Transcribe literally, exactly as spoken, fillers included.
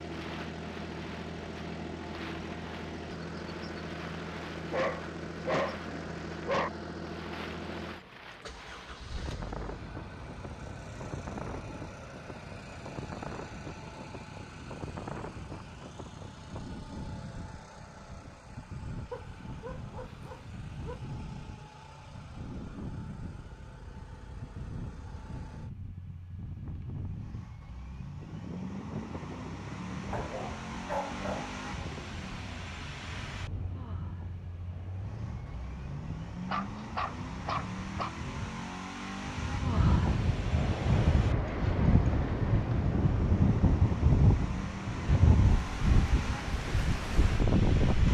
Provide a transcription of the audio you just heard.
(no speech)